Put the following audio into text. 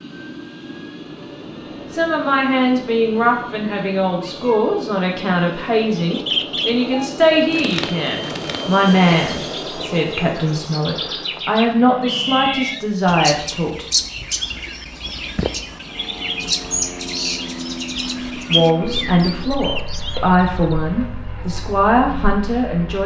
Some of my hands being rough and having old scores on account of hazing. Then you can stay here, you can. My man, said Captain Smollett, I have not the slightest desire to talk to walls and a floor. I, for one, the Squire, Hunter, and Joyce